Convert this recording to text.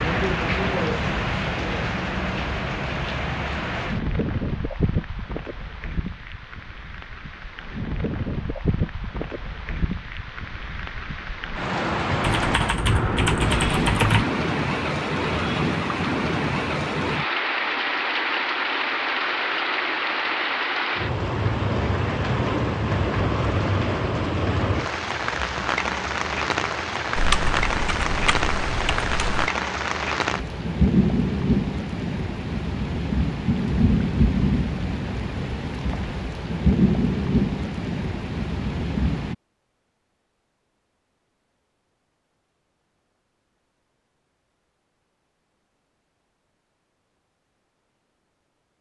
(no speech)